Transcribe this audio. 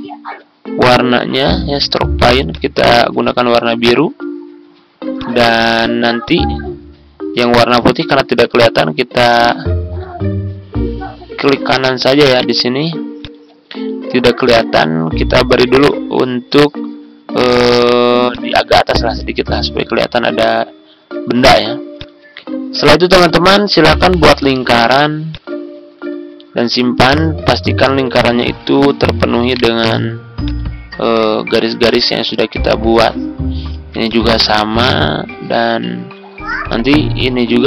warnanya ya, stroke paint kita gunakan warna biru, dan nanti yang warna putih karena tidak kelihatan kita klik kanan saja ya. Di sini tidak kelihatan, kita beri dulu untuk di agak atas lah sedikit lah supaya kelihatan ada benda ya. Setelah itu teman-teman silahkan buat lingkaran dan simpan. Pastikan lingkarannya itu terpenuhi dengan garis-garis yang sudah kita buat. Ini juga sama, dan nanti ini juga